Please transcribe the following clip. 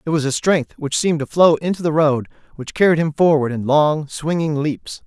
It was a strength which seemed to flow into the road, which carried him forward in long, swinging leaps.